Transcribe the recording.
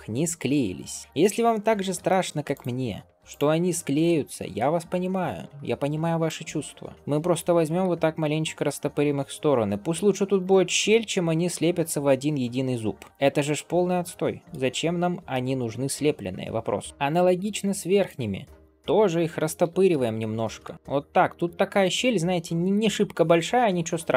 не склеились. Если вам так же страшно, как мне, что они склеются, я вас понимаю. Я понимаю ваши чувства. Мы просто возьмем вот так маленечко растопырим их в стороны. Пусть лучше тут будет щель, чем они слепятся в один единый зуб. Это же ж полный отстой. Зачем нам они нужны слепленные? Вопрос. Аналогично с верхними. Тоже их растопыриваем немножко. Вот так. Тут такая щель, знаете, не шибко большая, ничего страшного.